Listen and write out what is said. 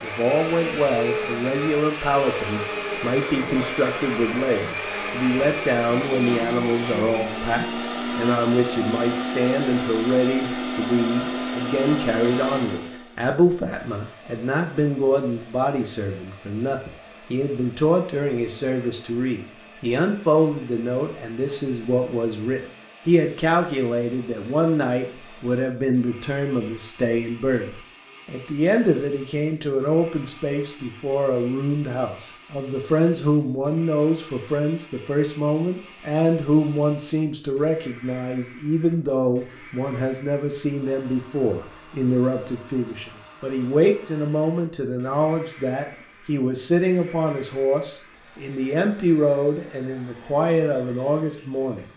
If all went well, a regular palanquin might be constructed with legs, to be let down when the animals are all packed, and on which it might stand until ready to be again carried onwards. Abou Fatma had not been Gordon's body servant for nothing. He had been taught during his service to read. He unfolded the note, and this is what was written. He had calculated that one night would have been the term of his stay in Berber. At the end of it he came to an open space before a ruined house. Of the friends whom one knows for friends the first moment, and whom one seems to recognize even though one has never seen them before, interrupted Feversham. But he waked in a moment to the knowledge that he was sitting upon his horse in the empty road and in the quiet of an August morning.